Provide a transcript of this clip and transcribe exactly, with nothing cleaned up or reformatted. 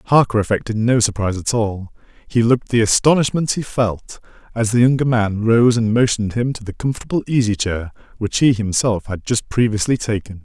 Harker affected no surprise at all. He looked the astonishment he felt as the younger man rose and motioned him to the comfortable easy chair which he himself had just previously taken.